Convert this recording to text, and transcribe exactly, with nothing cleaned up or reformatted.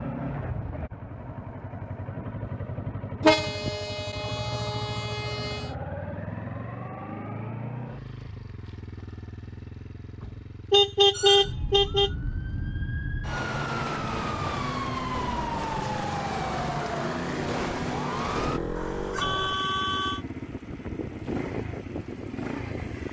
(no speech)